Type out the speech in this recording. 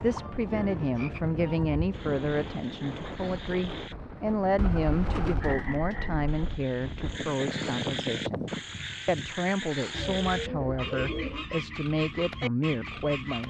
This prevented him from giving any further attention to poetry and led him to devote more time and care to prose composition. He had trampled it so much, however, as to make it a mere quagmire.